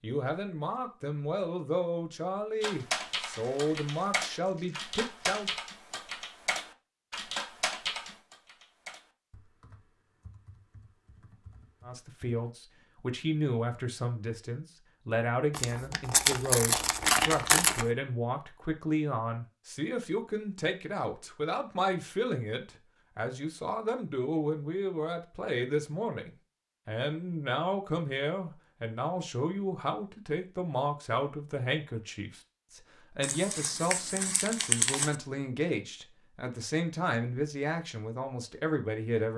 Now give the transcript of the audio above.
You haven't marked them well, though, Charlie, so the marks shall be picked out. Across the fields, which he knew after some distance, led out again into the road, struck into it, and walked quickly on. See if you can take it out without my filling it, as you saw them do when we were at play this morning. And now come here, and I'll show you how to take the marks out of the handkerchiefs. And yet the self-same senses were mentally engaged, at the same time in busy action with almost everybody he had ever